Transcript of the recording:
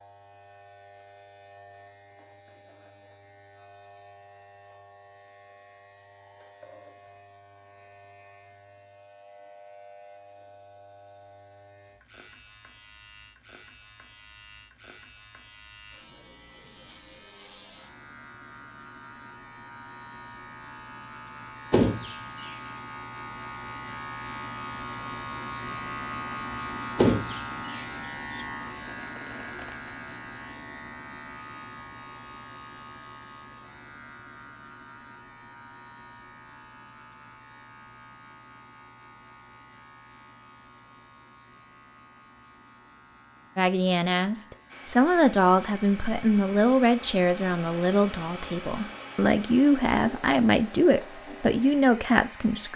Raggedy Ann asked. Some of the dolls had been put in the little red chairs around the little doll table. Like you have, I might do it, but you know cats can scream.